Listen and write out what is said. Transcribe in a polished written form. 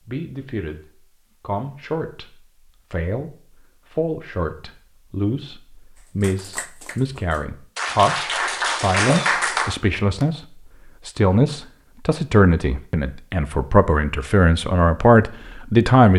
be defeated, come short, fail, fall short, lose, miss, miscarry, hush, silence, speechlessness, stillness, taciturnity. And for proper interference on our part, the time